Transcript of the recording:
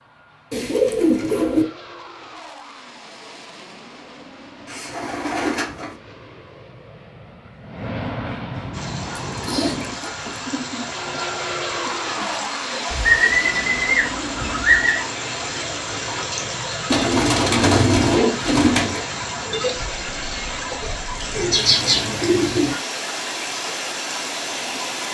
(no speech)